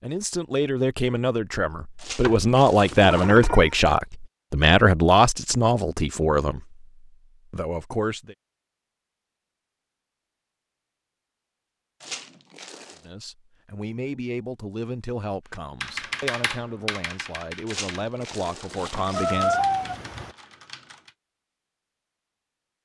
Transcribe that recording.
An instant later there came another tremor, but it was not like that of an earthquake shock. The matter had lost its novelty for them. Though of course they... and we may be able to live until help comes. On account of the landslide, it was 11 o'clock before Tom began...